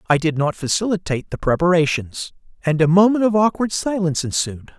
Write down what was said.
I did not facilitate the preparations, and a moment of awkward silence ensued.